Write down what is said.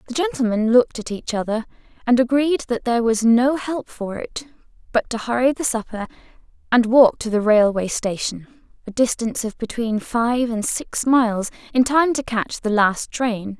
The gentlemen looked at each other and agreed that there was no help for it but to hurry the supper and walk to the railway station, a distance of between 5 and 6 miles, in time to catch the last train.